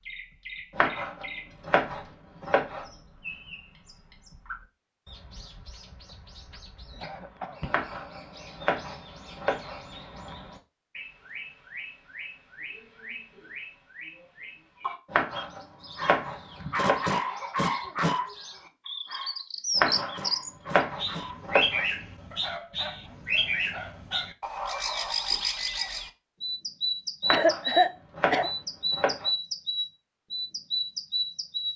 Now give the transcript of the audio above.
(no speech)